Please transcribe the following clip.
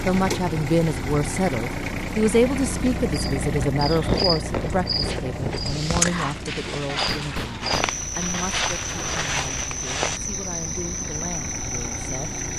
So much having been as it were settled, he was able to speak of his visit as a matter of course at the breakfast table on the morning after the Earl's dinner time. "I must get to see what I am doing to the land," the Earl said.